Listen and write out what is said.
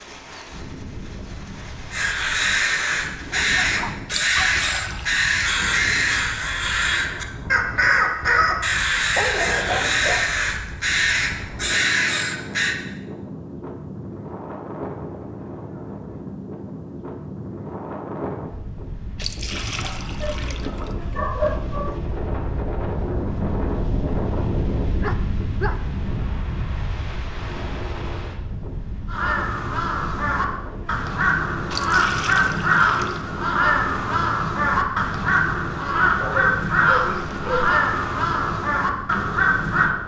(no speech)